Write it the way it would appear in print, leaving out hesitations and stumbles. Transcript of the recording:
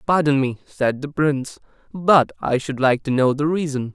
"Pardon me," said the prince, "but I should like to know the reason."